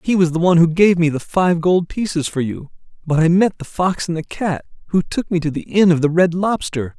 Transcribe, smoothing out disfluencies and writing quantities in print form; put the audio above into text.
He was the one who gave me the 5 gold pieces for you. But I met the fox and the cat, who took me to the Inn of the Red Lobster.